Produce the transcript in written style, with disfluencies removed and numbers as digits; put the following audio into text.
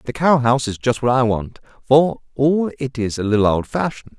The cow house is just what I want, for all it is a little old-fashioned.